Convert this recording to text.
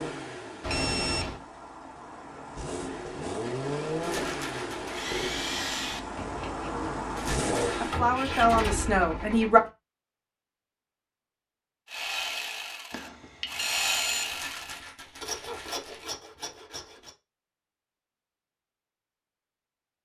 A flower fell on the snow, and he